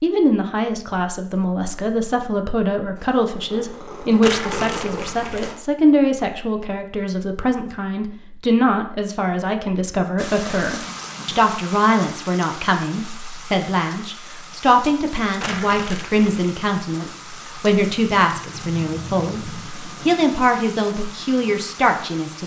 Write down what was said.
Even in the highest class of the Mollusca, the Cephalopoda or cuttlefishes, in which the sexes are separate, secondary sexual characters of the present kind do not, as far as I can discover, occur. Dr. Rylance were not coming, said Blanche, stopping to pant and wipe her crimson countenance, when her 2 baskets were nearly full. He'll impart his own peculiar starchiness to